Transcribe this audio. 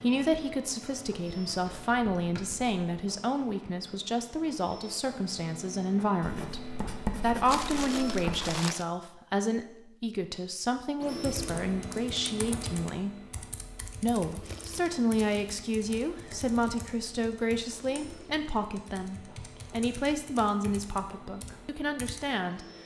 He knew that he could sophisticate himself finally into saying that his own weakness was just the result of circumstances and environment. That often when he raged at himself, as an egotist, something would whisper ingratiatingly. "No, certainly I excuse you," said Monte Cristo graciously, "and pocket them." And he placed the bonds in his pocketbook. "You can understand